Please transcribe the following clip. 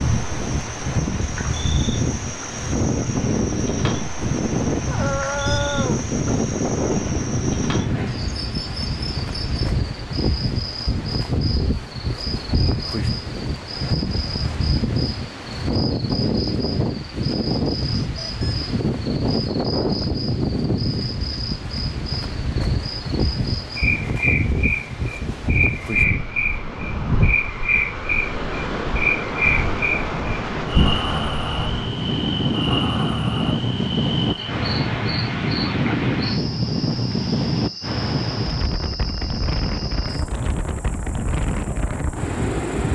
(no speech)